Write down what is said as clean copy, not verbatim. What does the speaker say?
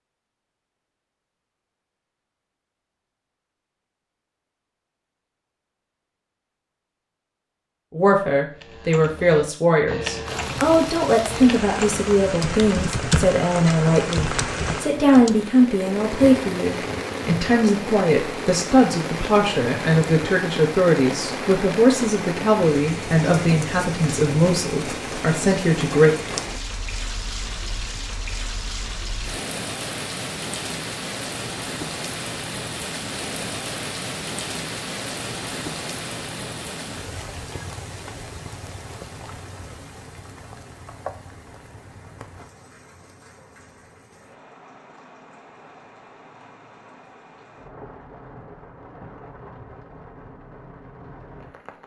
Warfare, they were fearless warriors. Oh, don't let's think about disagreeable things, said Eleanor lightly. Sit down and be comfy and I'll play for you. In times of quiet, the studs of the Pasha and of the Turkish authorities, with the horses of the cavalry and of the inhabitants of Mosul, are sent here to grape.